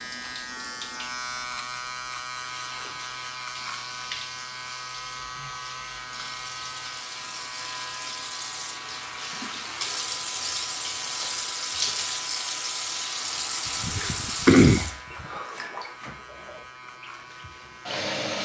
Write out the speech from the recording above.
(no speech)